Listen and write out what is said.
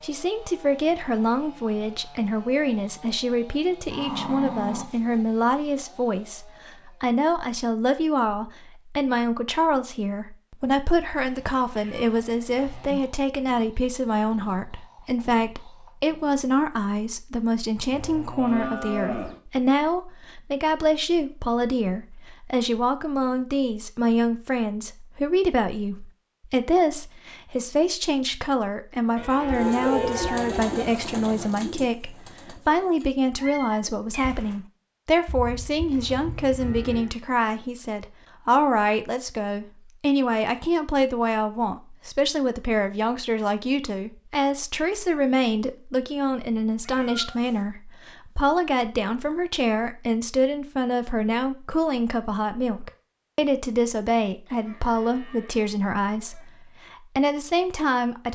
She seemed to forget her long voyage and her weariness as she repeated to each one of us in her melodious voice, "I know I shall love you all, and my Uncle Charles here." When I put her in the coffin it was as if they had taken out a piece of my own heart. In fact, it was in our eyes the most enchanting corner of the earth. And now, may God bless you, Paula dear, as you walk among these my young friends who read about you." At this his face changed color, and my father, now disturbed by the extra noise of my kick, finally began to realize what was happening. Therefore, seeing his young cousin beginning to cry, he said, "All right, let's go. Anyway, I can't play the way I want, especially with a pair of youngsters like you two." As Teresa remained looking on in an astonished manner, Paula got down from her chair and stood in front of her now cooling cup of hot milk. "I hated to disobey," added Paula with tears in her eyes, "and at the same time I